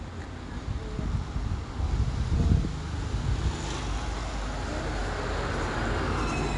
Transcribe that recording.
(no speech)